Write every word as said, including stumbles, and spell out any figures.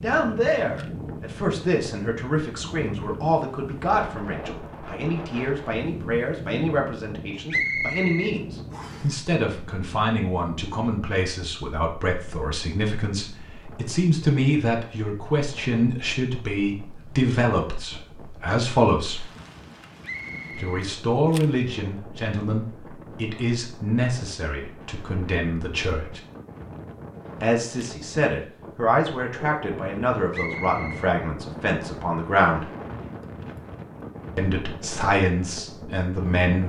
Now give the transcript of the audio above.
Down there! At first this and her terrific screams were all that could be got from Rachel. By any tears, by any prayers, by any representations, by any means. Instead of confining one to commonplaces without breadth or significance, it seems to me that your question should be developed as follows. To restore religion, gentlemen, it is necessary to condemn the church. As Sissy said it, her eyes were attracted by another of those rotten fragments of fence upon the ground. Ended science and the men